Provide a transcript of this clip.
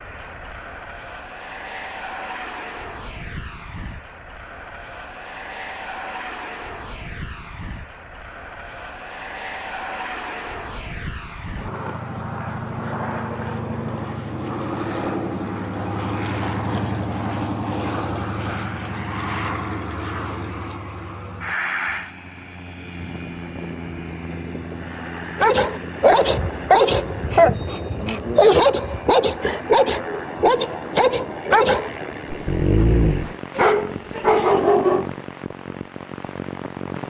(no speech)